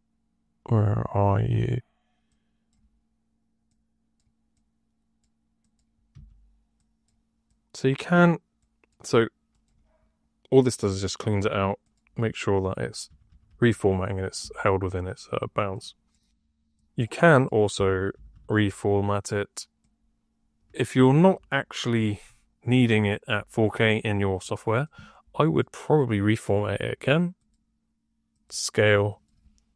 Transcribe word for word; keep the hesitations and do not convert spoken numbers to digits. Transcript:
Where are you? So you can, so all this does is just cleans it out, make sure that it's reformatting and it's held within its uh, bounds. You can also reformat it if you're not actually needing it at four K in your software. I would probably reformat it again, scale,